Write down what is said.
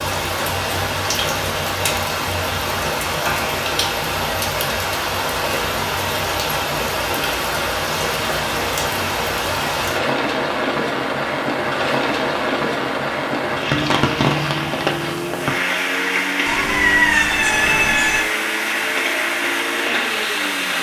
(no speech)